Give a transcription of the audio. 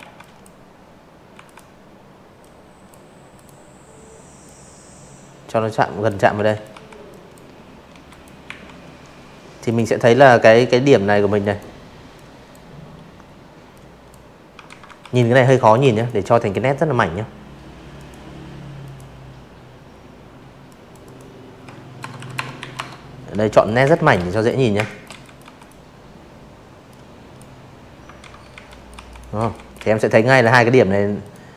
cho nó chạm gần chạm vào đây. Thì mình sẽ thấy là cái điểm này của mình này. Nhìn cái này hơi khó nhìn nhé, để cho thành cái nét rất là mảnh nhé. Ở đây chọn nét rất mảnh để cho dễ nhìn nhé. Đúng không? Thì em sẽ thấy ngay là hai cái điểm này